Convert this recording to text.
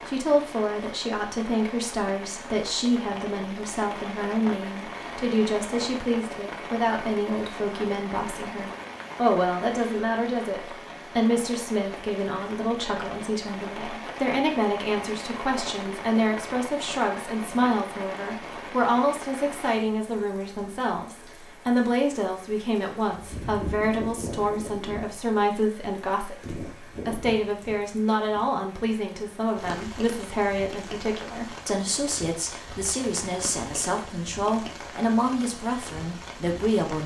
She told Fuller that she ought to thank her stars that she had the money herself in her own name, to do just as she pleased with, without any old folky men bossing her. "Oh well, that doesn't matter, does it?" And Mr. Smith gave an odd little chuckle as he turned away. Their enigmatic answers to questions and their expressive shrugs and smiles, however, were almost as exciting as the rumors themselves, and the Blaisdells became at once a veritable storm center of surmises and gossip, a state of affairs not at all unpleasing to some of them, Mrs. Harriet in particular. And associates the seriousness and the self-control, and among his brethren the agreeable